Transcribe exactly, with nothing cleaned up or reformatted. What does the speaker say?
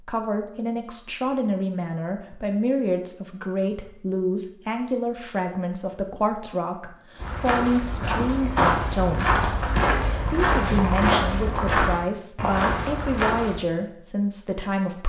covered in an extraordinary manner by myriads of great, loose, angular fragments of the quartz rock, forming streams of stones. These have been mentioned with surprise by every voyager since the time of